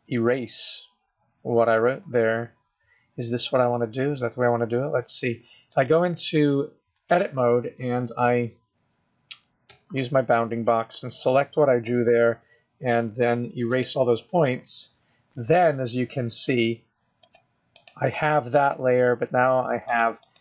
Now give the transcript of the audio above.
erase what I wrote there. Is this what I want to do? Is that the way I want to do it? Let's see. If I go into edit mode and I use my bounding box and select what I drew there and then erase all those points, then as you can see, I have that layer, but now I have